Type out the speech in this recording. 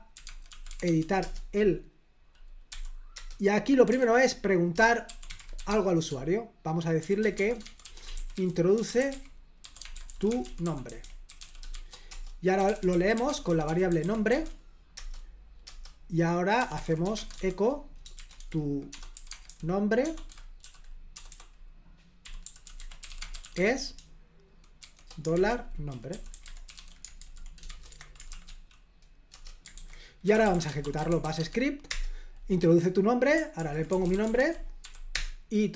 editar el... Y aquí lo primero es preguntar algo al usuario. Vamos a decirle que introduce tu nombre. Y ahora lo leemos con la variable nombre. Y ahora hacemos eco tu nombre es $nombre. Y ahora vamos a ejecutarlo. Bash script, introduce tu nombre, ahora le pongo mi nombre y